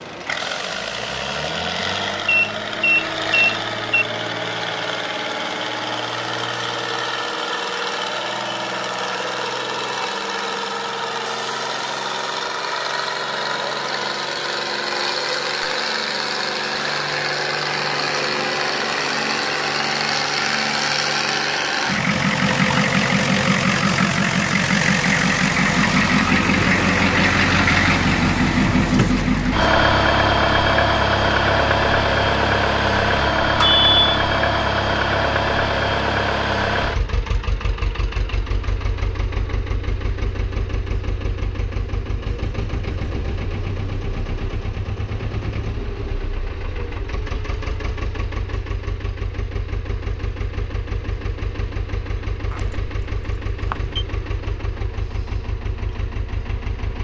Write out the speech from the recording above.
(no speech)